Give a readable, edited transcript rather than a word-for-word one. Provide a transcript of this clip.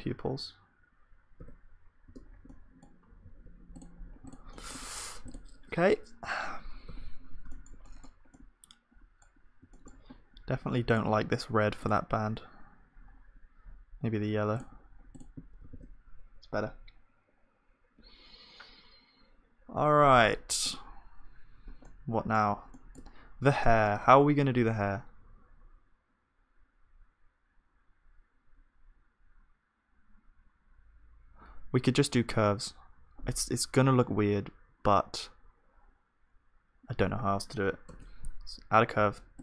Pupils. Okay. Definitely don't like this red for that band. Maybe the yellow. It's better. Alright. What now? The hair. How are we going to do the hair? We could just do curves. It's going to look weird, but I don't know how else to do it. So add a curve.